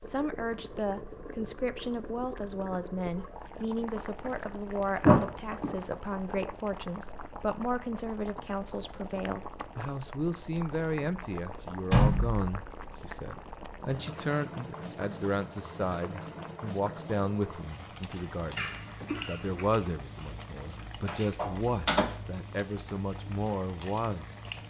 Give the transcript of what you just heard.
Some urged the conscription of wealth as well as men, meaning the support of the war out of taxes upon great fortunes, but more conservative counsels prevailed. "The house will seem very empty after you are all gone," she said. And she turned at Durrance's side and walked down with him into the garden. That there was ever so much more, but just what that ever so much more was.